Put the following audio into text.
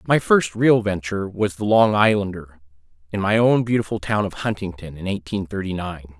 My first real venture was the Long Islander, in my own beautiful town of Huntington in 1839.